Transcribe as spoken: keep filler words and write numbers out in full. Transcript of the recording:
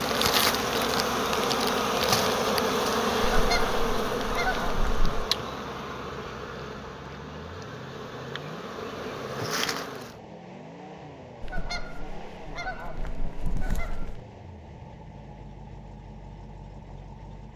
(no speech)